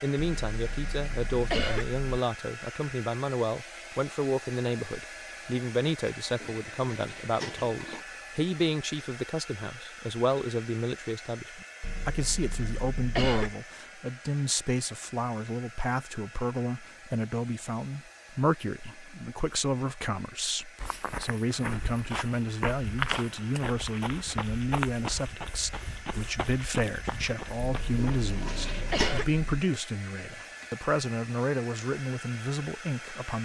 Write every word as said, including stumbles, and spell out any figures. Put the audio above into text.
In the meantime, Yaquita, her daughter, and the young mulatto, accompanied by Manuel, went for a walk in the neighbourhood, leaving Benito to settle with the commandant about the tolls, he being chief of the custom house, as well as of the military establishment. I could see it through the open door oval, a dim space of flowers, a little path to a pergola, an adobe fountain. Mercury, the quicksilver of commerce, so recently come to tremendous value through its universal use in the new antiseptics, which bid fair to check all human disease, being produced in Nareda. The president of Nareda was written with invisible ink upon